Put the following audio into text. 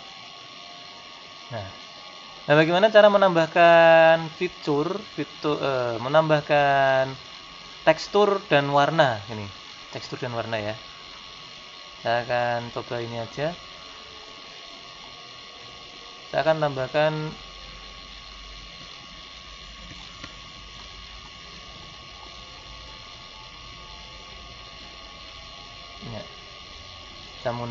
Nah, bagaimana cara menambahkan menambahkan tekstur dan warna ini? Tekstur dan warna ya. Saya akan coba ini aja. Saya akan tambahkan ya.